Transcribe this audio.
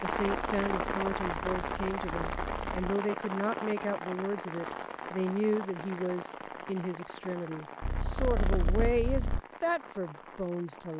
The faint sound of Thornton's voice came to them, and though they could not make out the words of it, they knew that he was in his extremity. What sort of a way is that for Bones to